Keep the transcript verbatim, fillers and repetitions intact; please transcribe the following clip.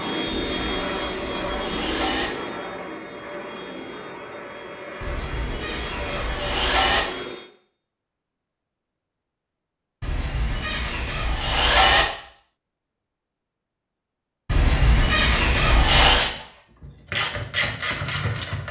(no speech)